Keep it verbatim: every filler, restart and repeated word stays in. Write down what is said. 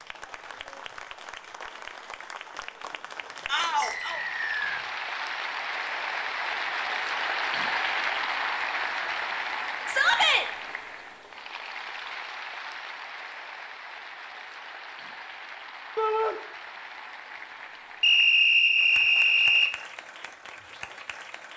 Stop it!